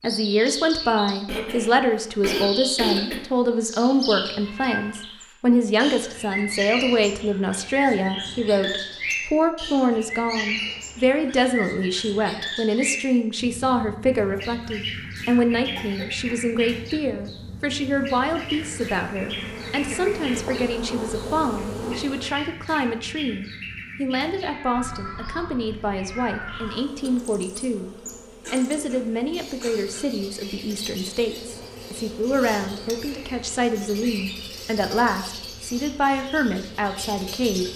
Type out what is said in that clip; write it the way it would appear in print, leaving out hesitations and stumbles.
As the years went by, his letters to his oldest son told of his own work and plans. When his youngest son sailed away to live in Australia, he wrote, "Poor Plorn is gone. Very desolately she wept when in a stream she saw her figure reflected. And when night came, she was in great fear, for she heard wild beasts about her, and sometimes forgetting she was a fawn, she would try to climb a tree." He landed at Boston, accompanied by his wife, in 1842, and visited many of the greater cities of the eastern states, as he flew around hoping to catch sight of Zelene, and at last, seated by a hermit outside a cave,